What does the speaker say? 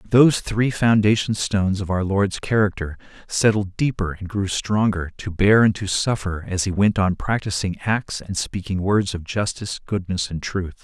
Those three foundation stones of our Lord's character settled deeper and grew stronger to bear and to suffer as he went on practicing acts and speaking words of justice, goodness, and truth.